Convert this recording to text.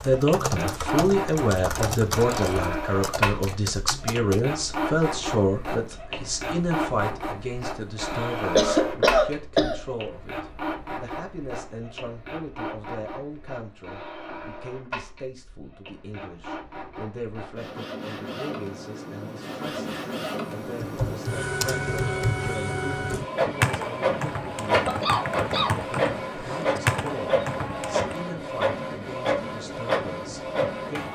The Doctor, fully aware of the borderline character of this experience, felt sure that his inner fight against the disturbance would get control of it. The happiness and tranquility of their own country became distasteful to the English when they reflected on the grievances and distresses and their constant pressure.